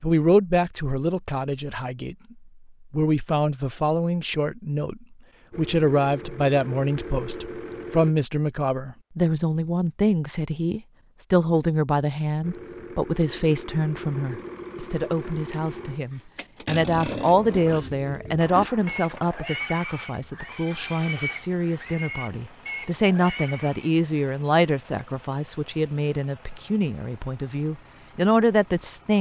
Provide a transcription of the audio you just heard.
We rode back to her little cottage at Highgate, where we found the following short note, which had arrived by that morning's post, from Mr. Micawber. "There is only one thing," said he, still holding her by the hand, but with his face turned from her. Christ had opened his house to him, and had asked all the Dales there, and had offered himself up as a sacrifice at the cruel shrine of a serious dinner party, to say nothing of that easier and lighter sacrifice which he had made in a pecuniary point of view, in order that this thing